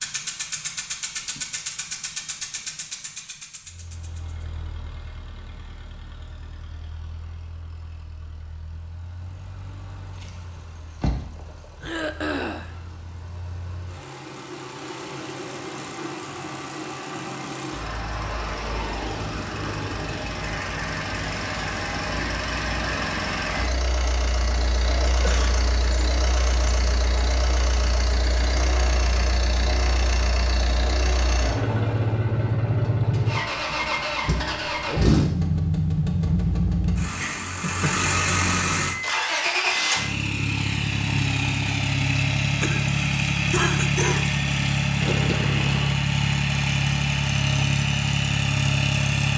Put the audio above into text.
(no speech)